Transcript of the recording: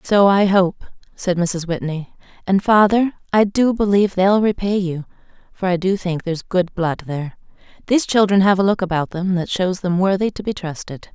"So I hope," said Mrs. Whitney. "And, Father, I do believe they'll repay you, for I do think there's good blood there. These children have a look about them that shows them worthy to be trusted."